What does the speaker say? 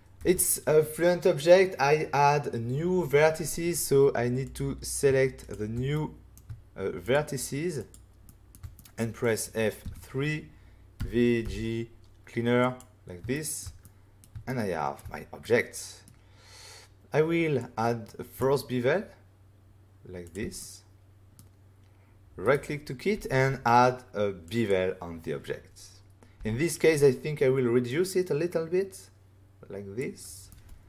It's a Fluent object. I add new vertices, so I need to select the new vertices and press F3, VG cleaner, like this, and I have my objects. I will add a first bevel, like this. Right click to kit and add a bevel on the object. In this case, I think I will reduce it a little bit, like this.